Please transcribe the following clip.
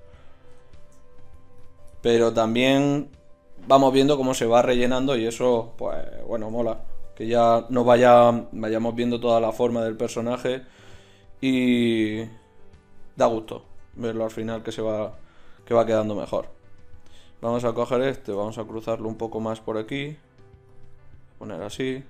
Pero también vamos viendo cómo se va rellenando y eso, pues, bueno, mola. Que ya nos vayamos viendo toda la forma del personaje y da gusto verlo al final que va quedando mejor. Vamos a coger vamos a cruzarlo un poco más por aquí. Poner así.